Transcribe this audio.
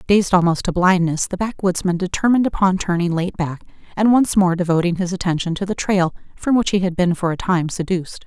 Dazed almost to blindness, the backwoodsman determined upon turning late back and once more devoting his attention to the trail from which he had been for a time seduced.